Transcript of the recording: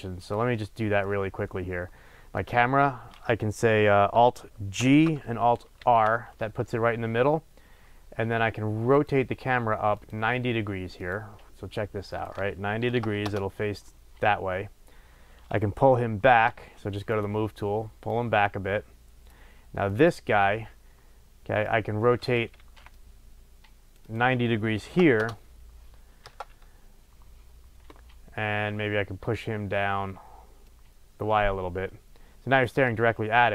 So let me just do that really quickly here. My camera, I can say Alt-G and Alt-R. That puts it right in the middle. And then I can rotate the camera up 90 degrees here. So check this out, right? 90 degrees, it'll face that way. I can pull him back, so just go to the move tool, pull him back a bit. Now this guy, okay, I can rotate 90 degrees here, and maybe I can push him down the Y a little bit. So now you're staring directly at it.